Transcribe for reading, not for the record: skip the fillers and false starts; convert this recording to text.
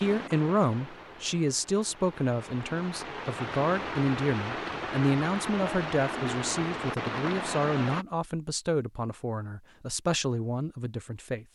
Here in Rome, she is still spoken of in terms of regard and endearment, and the announcement of her death was received with a degree of sorrow not often bestowed upon a foreigner, especially one of a different faith.